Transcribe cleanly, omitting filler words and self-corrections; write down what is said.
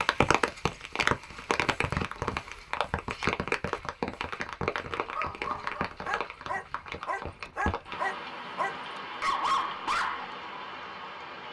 (no speech)